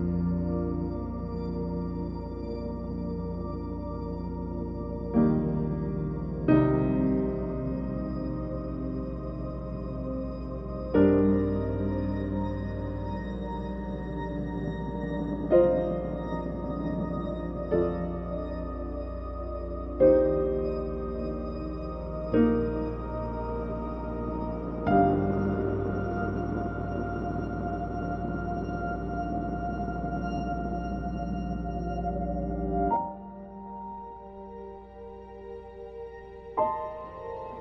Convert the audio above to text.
(no speech)